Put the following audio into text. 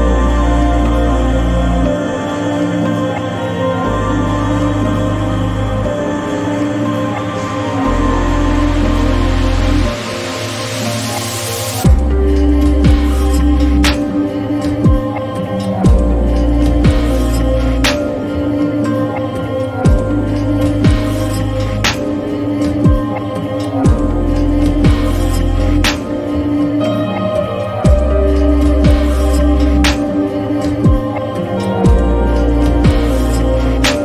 (no speech)